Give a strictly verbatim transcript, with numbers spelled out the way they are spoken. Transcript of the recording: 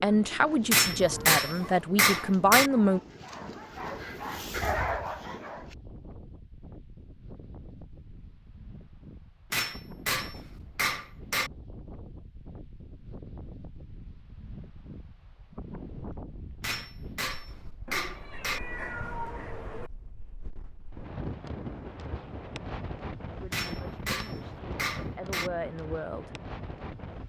And how would you suggest, Adam, that we could combine the mo- ever were in the world?